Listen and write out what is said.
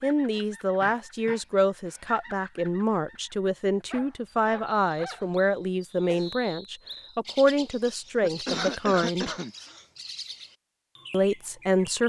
In these, the last year's growth is cut back in March to within 2 to 5 eyes from where it leaves the main branch, according to the strength of the kind. And